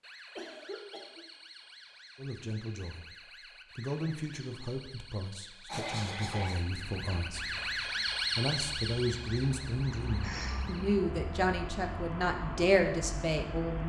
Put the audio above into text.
Full of gentle joy, the golden future of hope and promise stretching before their youthful eyes. Alas for those green spring dreamers, who knew that Johnny Chuck would not dare disobey old